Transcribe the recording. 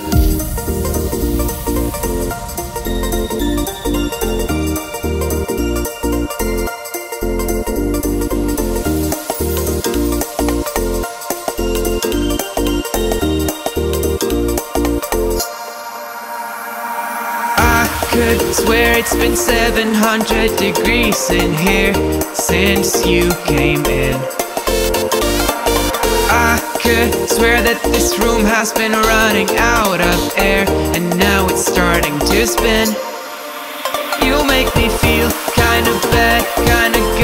Could swear it's been 700 degrees in here since you came in. I could swear that this room has been running out of air, and now it's starting to spin. You make me feel kinda bad, kinda good.